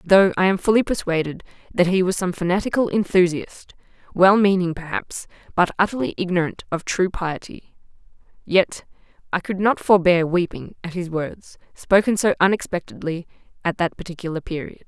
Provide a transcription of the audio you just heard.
though I am fully persuaded that he was some fanatical enthusiast, well-meaning perhaps, but utterly ignorant of true piety. Yet I could not forbear weeping at his words, spoken so unexpectedly at that particular period.